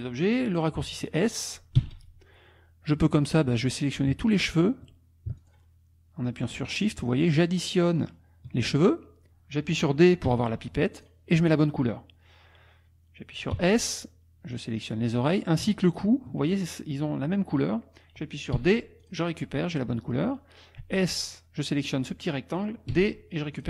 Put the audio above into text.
objets, le raccourci c'est S. Je peux comme ça, je vais sélectionner tous les cheveux. En appuyant sur Shift, vous voyez, j'additionne les cheveux. J'appuie sur D pour avoir la pipette et je mets la bonne couleur. J'appuie sur S, je sélectionne les oreilles, ainsi que le cou. Vous voyez, ils ont la même couleur. J'appuie sur D, je récupère, j'ai la bonne couleur. S, je sélectionne ce petit rectangle, D, et je récupère